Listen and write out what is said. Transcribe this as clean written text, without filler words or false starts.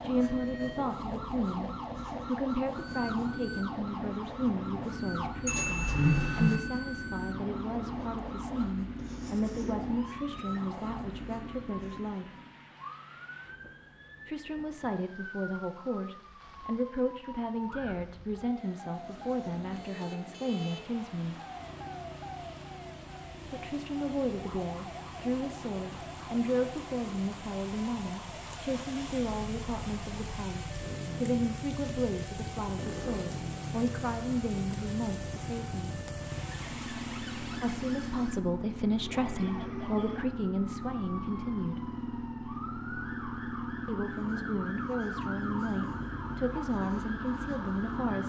She imparted her thought to the queen, who compared the fragment taken from her brother's wound with the sword of Tristram, and was satisfied that it was part of the same, and that the weapon of Tristram was that which wrecked her brother's life. Tristram was cited before the whole court, and reproached with having dared to present himself before them after having slain their kinsman. But Tristram avoided the blow, drew his sword, and drove before him the cowardly knight, chasing him through all the apartments of the palace, giving him frequent blows with the flat of his sword, while he cried in vain to his knights to save him. As soon as possible they finished dressing, while the creaking and swaying continued. From his wound rose telling the knight, took his arms and concealed them in a forest